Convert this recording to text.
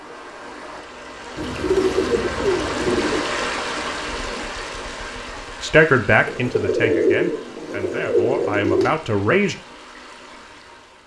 Staggered back into the tank again, and therefore I am about to raise